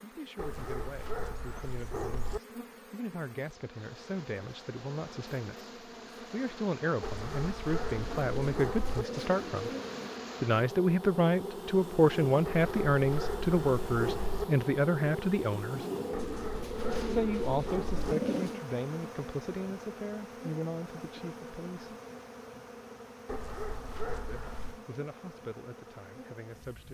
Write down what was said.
I'm pretty sure we can get away if we clean up the balloons. Even if our gas container is so damaged that it will not sustain us. We are still an aeroplane, and this roof being flat will make a good place to start from. Denies that we have the right to apportion 1/2 the earnings to the workers and the other half to the owners. So you also suspected Mr. Damon of complicity in this affair? You went on to the chief of police. Was in a hospital at the time, having a substitute